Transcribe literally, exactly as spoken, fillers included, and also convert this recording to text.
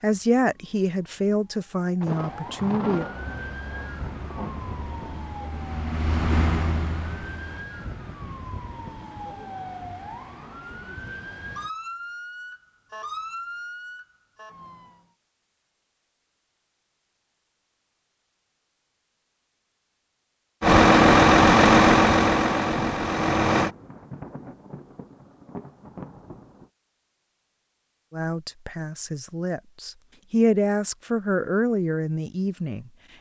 As yet he had failed to find the opportunity allowed to pass his lips. He had asked for her earlier in the evening,